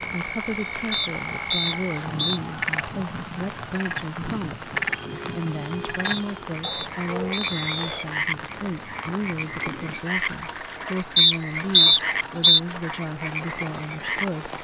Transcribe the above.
I covered it carefully with dry wood and leaves and placed wet branches upon it, and then, spreading my cloak, I lay on the ground and sank into sleep. New words of the first lesson, first and one indeed, were those which I had before understood.